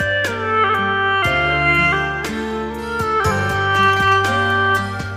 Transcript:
(no speech)